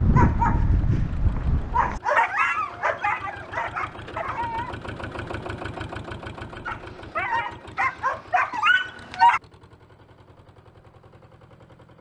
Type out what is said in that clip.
(no speech)